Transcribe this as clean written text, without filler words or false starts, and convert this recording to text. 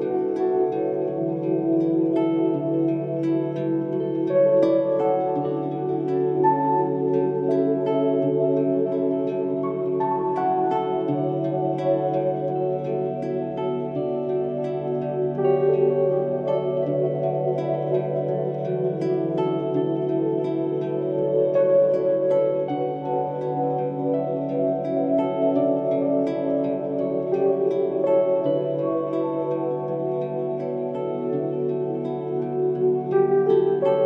(no speech)